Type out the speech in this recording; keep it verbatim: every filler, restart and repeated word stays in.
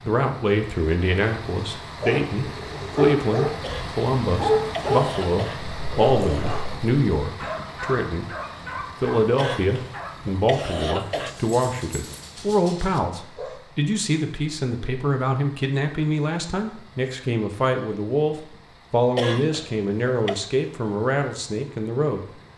The route lay through Indianapolis, Dayton, Cleveland, Columbus, Buffalo, Albany, New York, Trenton, Philadelphia, and Baltimore to Washington. We're old pals. Did you see the piece in the paper about him kidnapping me last time? Next came a fight with a wolf. Following this came a narrow escape from a rattlesnake in the road.